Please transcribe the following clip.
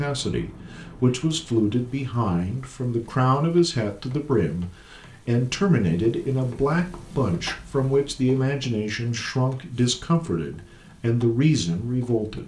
capacity, which was fluted behind from the crown of his hat to the brim, and terminated in a black bunch from which the imagination shrunk discomforted, and the reason revolted.